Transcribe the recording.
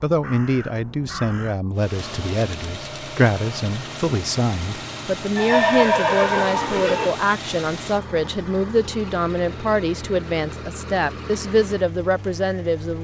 Although indeed I do send letters to the editors, gratis and fully signed. But the mere hint of organized political action on suffrage had moved the two dominant parties to advance a step. This visit of the representatives of